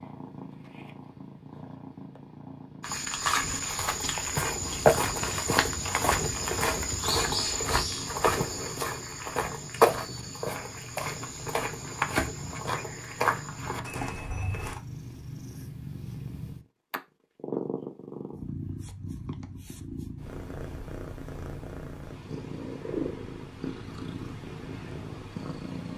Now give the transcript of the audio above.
(no speech)